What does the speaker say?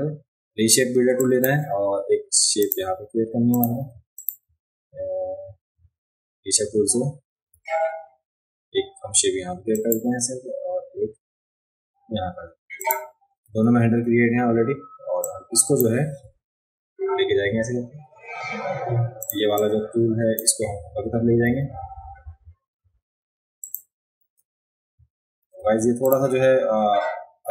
Reshape builder tool लेना है और एक शेप यहाँ पे क्रिएट करनी है हमें रीशेप टूल से। एक हम शेप यहाँ पे क्रिएट करते हैं ऐसे और एक यहाँ पर, दोनों में हैंडल क्रिएट है ऑलरेडी। और हम इसको जो है लेके जाएंगे ऐसे, ये वाला जो टूल है इसको हम ऊपर की तरफ ले जाएंगे। गाइस ये थोड़ा सा जो है